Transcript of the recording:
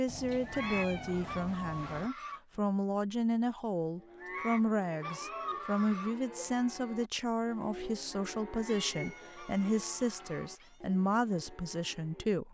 is irritability from hunger, from lodging in a hole, from rags, from a vivid sense of the charm of his social position, and his sister's and mother's position too.